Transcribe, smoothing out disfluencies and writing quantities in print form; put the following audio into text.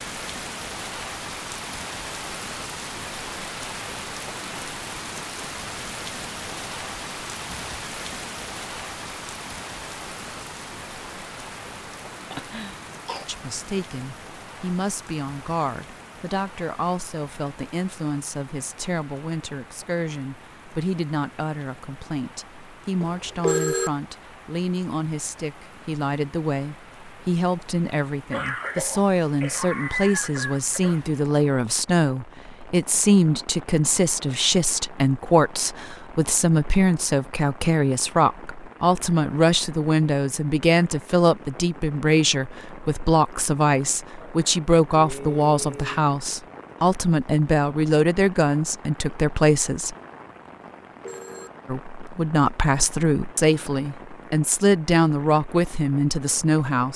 Mistaken. He must be on guard. The doctor also felt the influence of his terrible winter excursion, but he did not utter a complaint. He marched on in front. Leaning on his stick, he lighted the way. He helped in everything. The soil in certain places was seen through the layer of snow. It seemed to consist of schist and quartz, with some appearance of calcareous rock. Altamont rushed to the windows and began to fill up the deep embrasure with blocks of ice, which he broke off the walls of the house. Altamont and Bell reloaded their guns and took their places. Would not pass through safely, and slid down the rock with him into the snow house.